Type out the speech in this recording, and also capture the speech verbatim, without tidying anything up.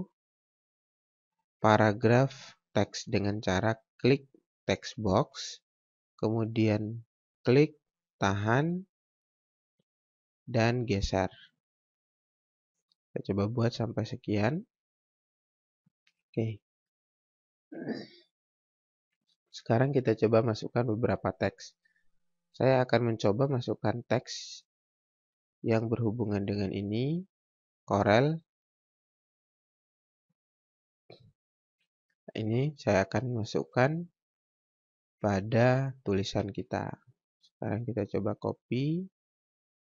paragraf teks dengan cara klik text box, kemudian klik tahan, dan geser. Kita coba buat sampai sekian. Oke. Sekarang kita coba masukkan beberapa teks. Saya akan mencoba masukkan teks yang berhubungan dengan ini, Corel. Ini saya akan masukkan pada tulisan kita. Sekarang kita coba copy.